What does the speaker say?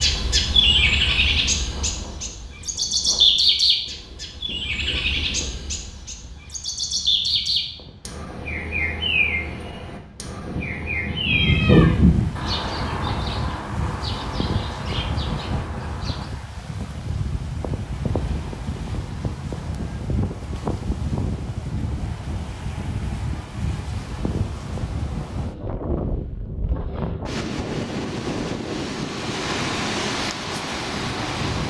(no speech)